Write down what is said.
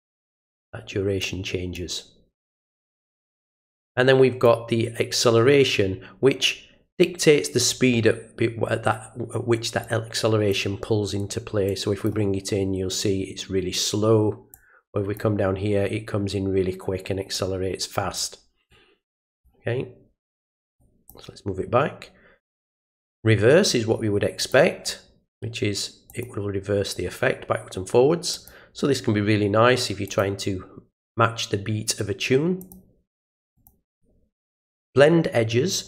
that duration changes. And then we've got the acceleration, which dictates the speed at which that acceleration pulls into play. So if we bring it in, you'll see it's really slow. Or if we come down here, it comes in really quick and accelerates fast. Okay, so let's move it back. Reverse is what we would expect, which is it will reverse the effect backwards and forwards. So this can be really nice if you're trying to match the beat of a tune. Blend edges.